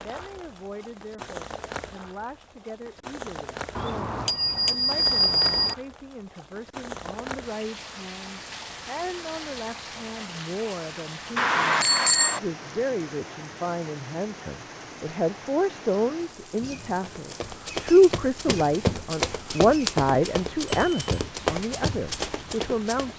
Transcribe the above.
Then they avoided their holes, and lashed together eagerly, pulling, and Michael went on chafing and traversing on the right hand and on the left hand more than 2 hours. It was very rich and fine and handsome. It had 4 stones in the tassels, 2 chrysolites on one side and 2 amethysts on the other, which were mounted